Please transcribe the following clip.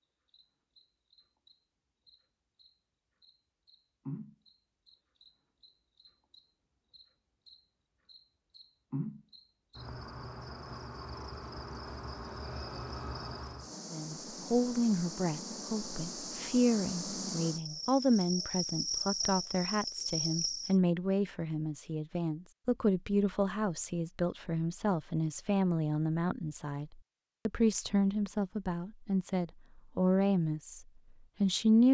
Mhm. Mhm. Holding her breath, hoping, fearing, waiting. All the men present plucked off their hats to him and made way for him as he advanced. Look what a beautiful house he has built for himself and his family on the mountainside. The priest turned himself about and said, Oremus, and she knew